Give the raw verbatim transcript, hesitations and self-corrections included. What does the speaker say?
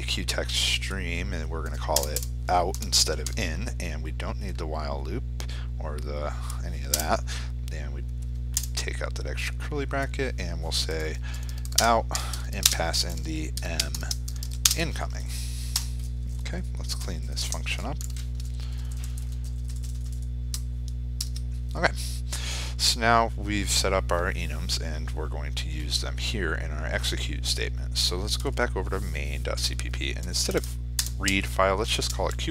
Qtext stream, and we're going to call it out instead of in, and we don't need the while loop or the any of that. Then we take out that extra curly bracket and we'll say out and pass in the m incoming. Okay, let's clean this function up. Okay, so now we've set up our enums and we're going to use them here in our execute statement. So let's go back over to main.cpp, and instead of read file, let's just call it Q